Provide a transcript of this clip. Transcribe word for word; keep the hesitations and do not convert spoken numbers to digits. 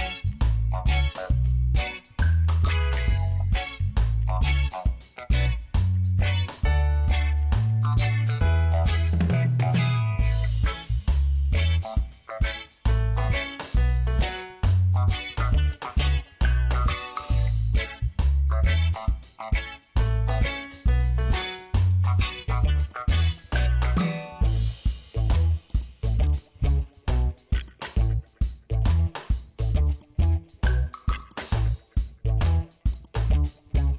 (no speech)